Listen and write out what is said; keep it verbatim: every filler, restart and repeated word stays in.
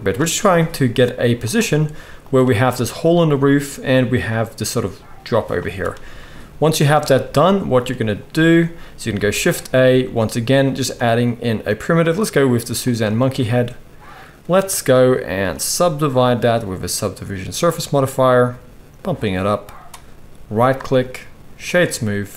But we're just trying to get a position where we have this hole in the roof and we have this sort of drop over here. Once you have that done, what you're gonna do is you can go Shift A, once again, just adding in a primitive. Let's go with the Suzanne monkey head. Let's go and subdivide that with a subdivision surface modifier, bumping it up, right click, shade smooth,